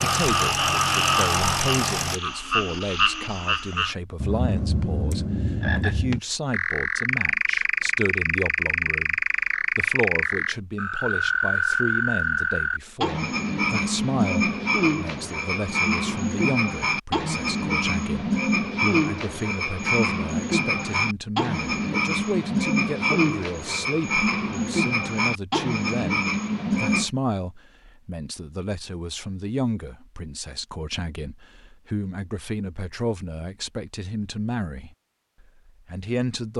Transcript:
The table, which was very imposing with its 4 legs carved in the shape of lion's paws, and a huge sideboard to match, stood in the oblong room, the floor of which had been polished by 3 men the day before. That smile meant that the letter was from the younger Princess Korchagin, who Agrafena Petrovna expected him to marry. But just wait until you get hungry or sleep, we'll sing to another tune then. That smile meant that the letter was from the younger Princess Korchagin, whom Agrafena Petrovna expected him to marry. And he entered the